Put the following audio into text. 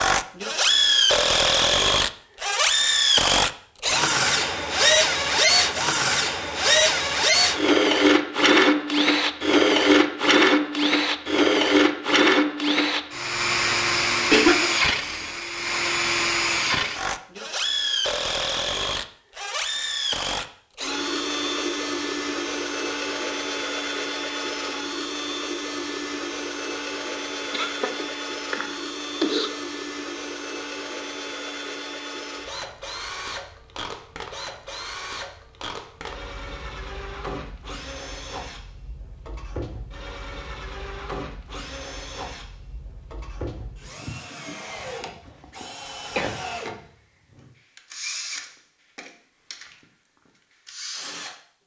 (no speech)